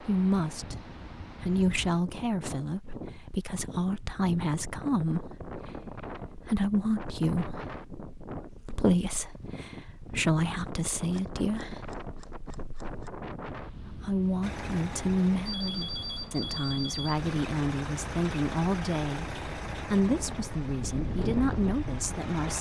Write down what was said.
You must, and you shall care, Philip, because our time has come, and I want you. Please, shall I have to say it, dear? I want you to marry me. Times Raggedy Andy was thinking all day, and this was the reason he did not notice that Marcel